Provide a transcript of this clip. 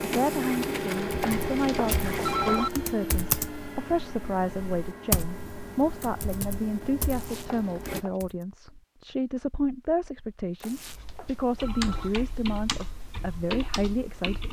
There behind the tree, in the semi-darkness, gleamed curtains. A fresh surprise awaited Jane, more startling than the enthusiastic tumult of her audience. She disappointed those expectations because of the imperious demands of a very highly excited